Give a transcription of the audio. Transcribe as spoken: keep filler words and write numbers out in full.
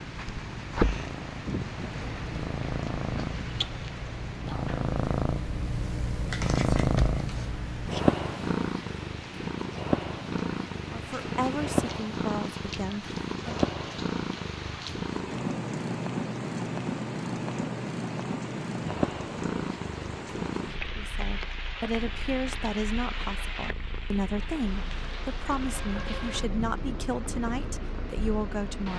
Forever seeking quarrels with them. He said, but it appears that is not possible. Another thing, but promise me if you should not be killed tonight, that you will go tomorrow.